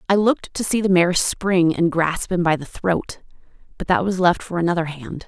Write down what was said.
I looked to see the mare spring and grasp him by the throat, but that was left for another hand.